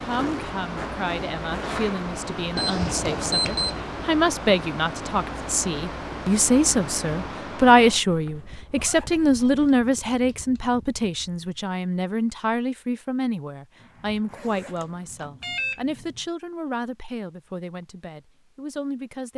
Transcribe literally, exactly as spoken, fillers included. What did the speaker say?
Come, come, cried Emma, feeling this to be an unsafe subject. I must beg you not to talk of the sea. You say so, sir, but I assure you, excepting those little nervous headaches and palpitations which I am never entirely free from anywhere, I am quite well myself. And if the children were rather pale before they went to bed, it was only because they